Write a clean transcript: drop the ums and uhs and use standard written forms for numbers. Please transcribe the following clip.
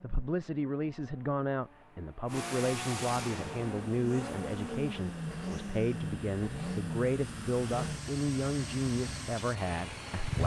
The publicity releases had gone out, and the public relations lobby that handled news and education was paid to begin the greatest build-up any young genius ever had.